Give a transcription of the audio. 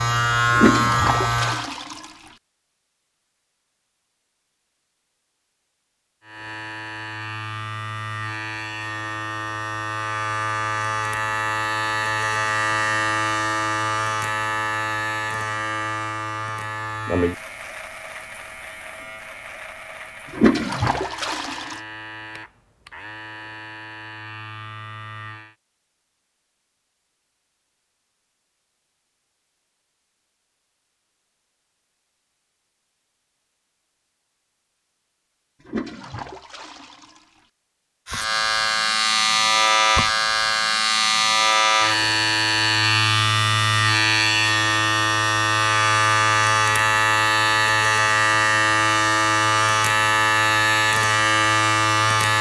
(no speech)